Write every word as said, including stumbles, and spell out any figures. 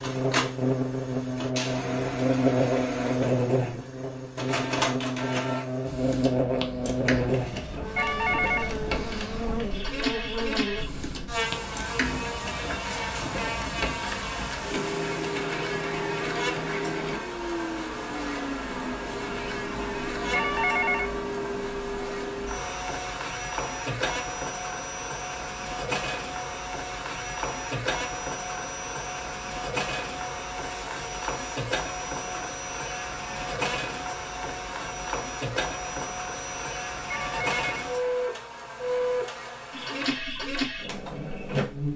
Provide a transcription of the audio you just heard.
(no speech)